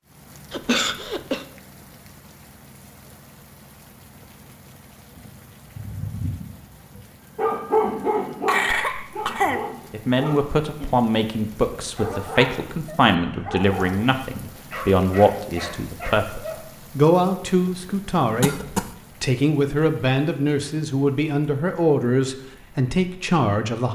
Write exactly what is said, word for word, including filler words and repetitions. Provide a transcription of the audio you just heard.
If men were put upon making books with the fatal confinement of delivering nothing beyond what is to the purpose. Go out to Scutari, taking with her a band of nurses who would be under her orders, and take charge of the